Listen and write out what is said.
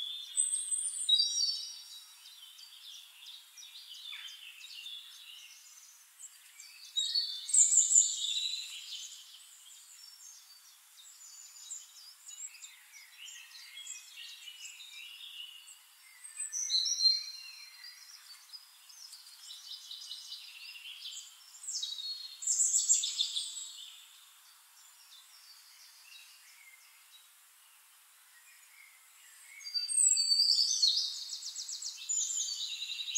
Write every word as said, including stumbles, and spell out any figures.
(no speech)